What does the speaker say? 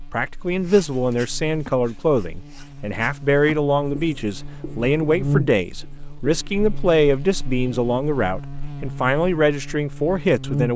practically invisible in their sand-colored clothing, and half buried along the beaches, lay in wait for days, risking the play of disc beams along the route, and finally registering 4 hits within